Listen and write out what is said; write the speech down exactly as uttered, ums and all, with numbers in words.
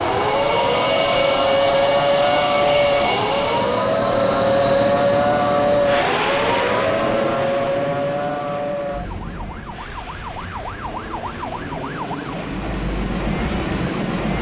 (no speech)